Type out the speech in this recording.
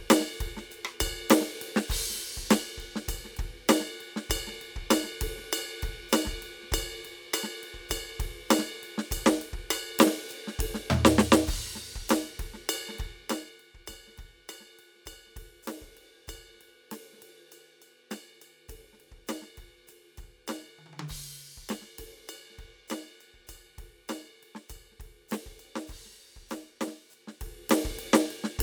(no speech)